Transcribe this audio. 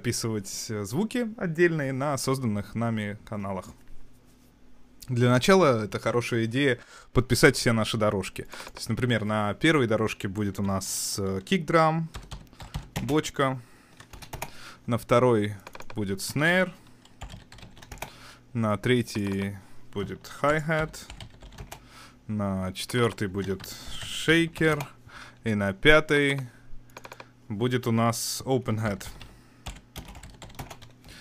записывать звуки отдельные на созданных нами каналах. Для начала это хорошая идея подписать все наши дорожки. То есть, например, на первой дорожке будет у нас kick-drum, бочка. На второй будет snare. На третьей будет hi-hat. На четвертой будет shaker. И на пятой будет у нас open hat.